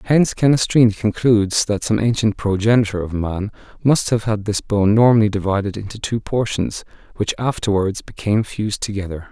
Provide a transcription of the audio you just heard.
Hence, Canestrini concludes that some ancient progenitor of man must have had this bone normally divided into two portions, which afterwards became fused together.